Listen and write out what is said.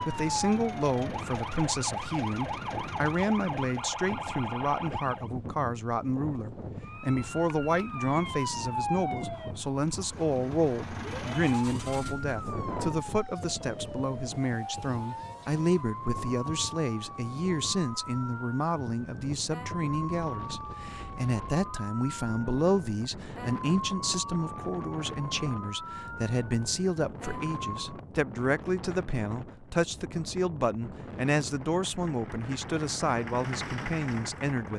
With a single load for the Princess of Helium, I ran my blade straight through the rotten heart of Ukar's rotten ruler, and before the white, drawn faces of his nobles, Solensis Ol rolled, grinning in horrible death, to the foot of the steps below his marriage throne. I labored with the other slaves a year since in the remodeling of these subterranean galleries, and at that time we found below these an ancient system of corridors and chambers that had been sealed up for ages. Stepped directly to the panel, touched the concealed button, and as the door swung open, he stood aside while his companions entered with